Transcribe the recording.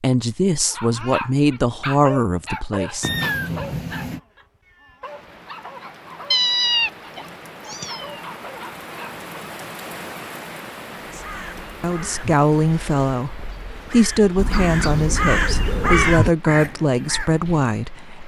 And this was what made the horror of the place. Proud, scowling fellow. He stood with hands on his hips, his leather-garbed legs spread wide,